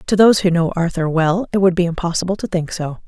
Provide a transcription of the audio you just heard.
To those who know Arthur well, it would be impossible to think so.